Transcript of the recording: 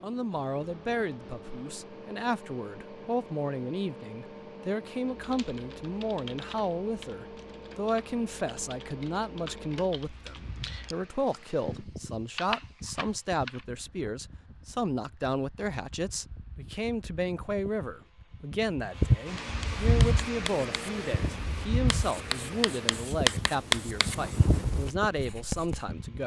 On the morrow they buried the papoose, and afterward, both morning and evening, there came a company to mourn and howl with her, though I confess I could not much condole with them. There were 12 killed, some shot, some stabbed with their spears, some knocked down with their hatchets. We came to Banquet River again that day, near which we abode a few days. He himself was wounded in the leg at Captain Beer's fight, and was not able sometime to go.